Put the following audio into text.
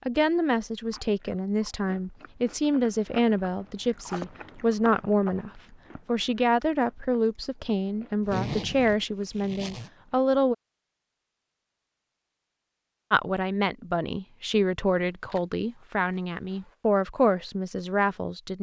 Again the message was taken, and this time it seemed as if Annabel, the gypsy, was not warm enough, for she gathered up her loops of cane and brought the chair she was mending a little way. "Not what I meant, Bunny," she retorted coldly, frowning at me, for of course Mrs. Raffles did